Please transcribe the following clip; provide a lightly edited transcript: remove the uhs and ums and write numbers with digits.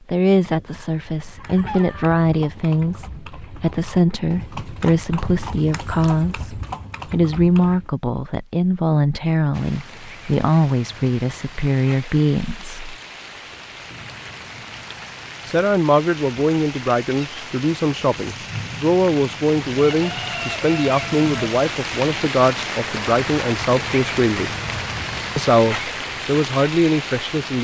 There is at the surface infinite variety of things. At the center there is simplicity of cause. It is remarkable that involuntarily we always breathe as superior beings. Sarah and Margaret were going into Brighton to do some shopping. Grover was going to Worthing to spend the afternoon with the wife of one of the guards of the Brighton and South Coast Railway. This hour, there was hardly any freshness in